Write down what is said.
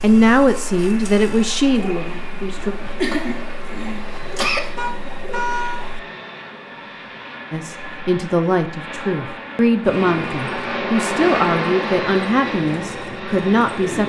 And now it seemed that it was she who was into the light of truth. Agreed, but Monica, who still argued that unhappiness could not be separated